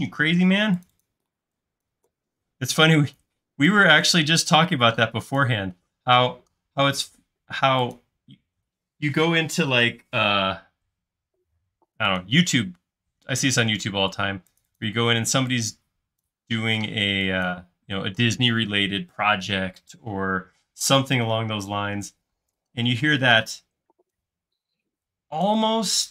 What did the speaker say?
You crazy man? It's funny. We were actually just talking about that beforehand. How you go into like I don't know, YouTube. I see this on YouTube all the time. Where you go in and somebody's doing a a Disney related project or something along those lines, and you hear that almost